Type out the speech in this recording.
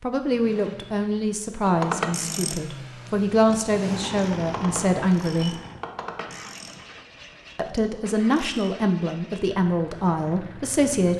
Probably we looked only surprised and stupid, for he glanced over his shoulder and said angrily, "Accepted as a national emblem of the Emerald Isle, associated